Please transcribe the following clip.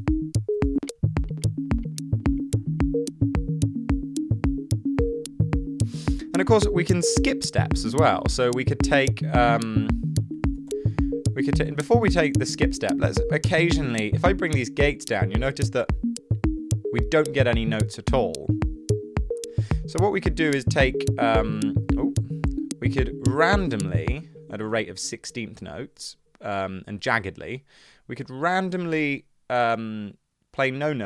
And of course, we can skip steps as well. So we could take, before we take the skip step, let's occasionally, if I bring these gates down, you notice that we don't get any notes at all. So what we could do is take, we could randomly, at a rate of 16th notes, and jaggedly, we could randomly play no